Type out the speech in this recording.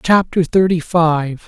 Chapter 35